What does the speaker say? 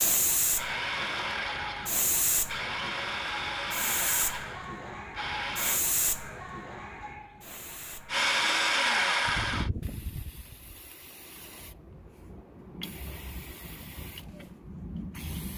(no speech)